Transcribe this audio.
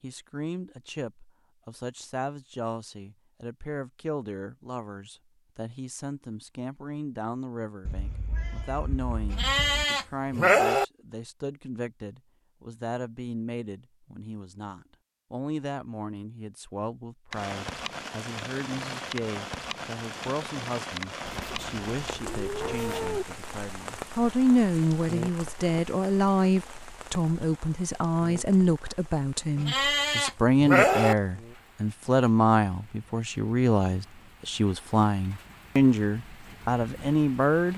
He screamed a chip of such savage jealousy at a pair of killdeer lovers that he sent them scampering down the river bank without knowing the crime of which they stood convicted was that of being mated when he was not. Only that morning he had swelled with pride as he heard Mrs. J tell her quarrelsome husband that she wished she could exchange him for the Cardinal. Hardly knowing whether he was dead or alive, Tom opened his eyes and looked about him. She sprang into the air and fled a mile before she realized that she was flying. Stranger out of any bird